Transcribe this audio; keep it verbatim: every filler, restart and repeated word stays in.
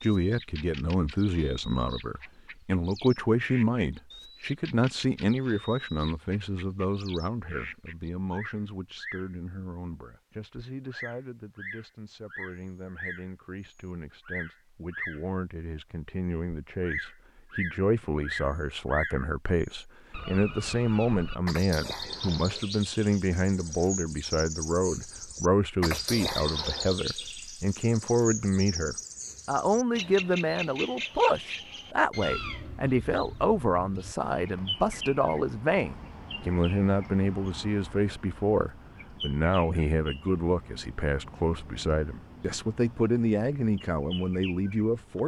Juliet could get no enthusiasm out of her, and look which way she might. She could not see any reflection on the faces of those around her of the emotions which stirred in her own breast. Just as he decided that the distance separating them had increased to an extent which warranted his continuing the chase, he joyfully saw her slacken her pace, and at the same moment a man, who must have been sitting behind a boulder beside the road, rose to his feet out of the heather, and came forward to meet her. I only give the man a little push, that way, and he fell over on the side and busted all his vein. Gimlet had not been able to see his face before, but now he had a good look as he passed close beside him. Guess what they put in the agony column when they leave you a fortune?